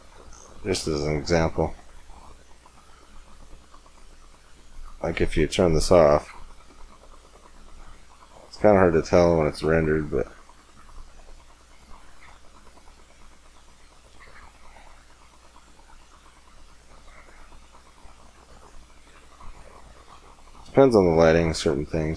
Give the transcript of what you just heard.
just as an example. Like if you turn this off, it's kind of hard to tell when it's rendered, but depends on the lighting, certain things.